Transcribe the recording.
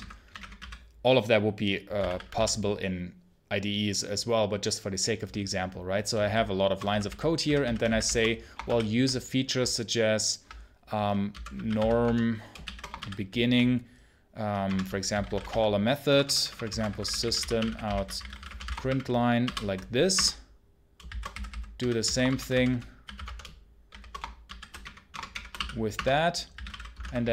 All of that will be possible in IDEs as well, but just for the sake of the example, right? So I have a lot of lines of code here, and then I say, well, use a feature such as norm beginning, for example, call a method, for example, system out print line like this. Do the same thing with that.